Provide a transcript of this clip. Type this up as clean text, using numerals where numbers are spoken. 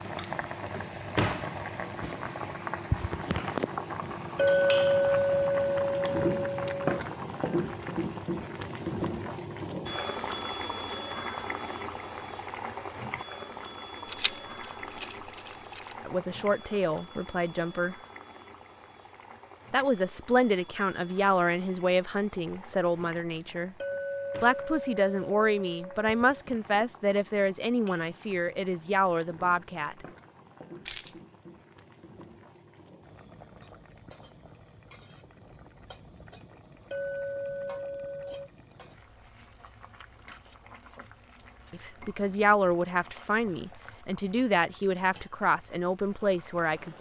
With a short tail," replied Jumper. "That was a splendid account of Yowler and his way of hunting," said Old Mother Nature. "Black Pussy doesn't worry me, but I must confess that if there is any one I fear, it is Yowler the Bob Cat." Because Yowler would have to find me, and to do that he would have to cross an open place where I could